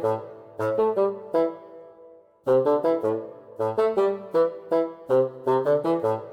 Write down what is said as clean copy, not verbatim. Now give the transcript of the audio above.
(no speech)